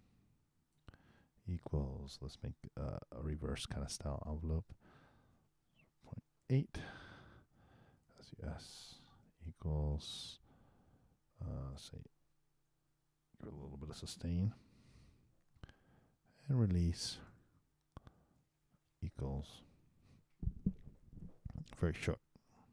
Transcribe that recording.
equals, let's make a reverse kind of style envelope, 0.8 SUS equals, say, give it a little bit of sustain, and release equals, very short,